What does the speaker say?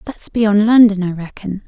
That's beyond London, I reckon.